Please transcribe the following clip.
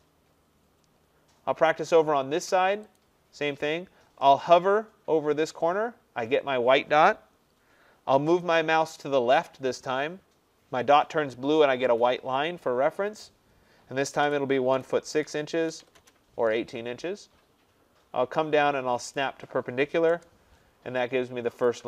I'll practice over on this side, same thing. I'll hover over this corner, I get my white dot. I'll move my mouse to the left this time. My dot turns blue and I get a white line for reference. And this time it'll be 1 foot 6 inches or 18 inches. I'll come down and I'll snap to perpendicular, and that gives me the first